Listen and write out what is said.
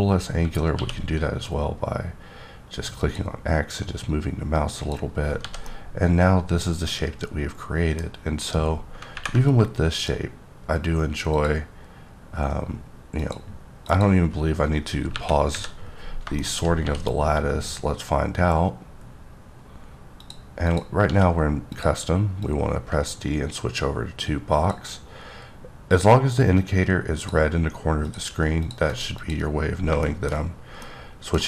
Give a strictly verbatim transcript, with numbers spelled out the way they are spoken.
less angular, we can do that as well by just clicking on X and just moving the mouse a little bit. And now this is the shape that we have created. And so even with this shape, I do enjoy, um, you know, I don't even believe I need to pause the sorting of the lattice. Let's find out. And right now we're in custom. We want to press D and switch over to box. As long as the indicator is red in the corner of the screen, that should be your way of knowing that I'm switching